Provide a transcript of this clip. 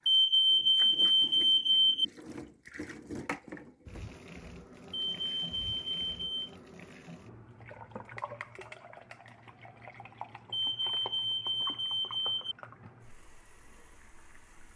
(no speech)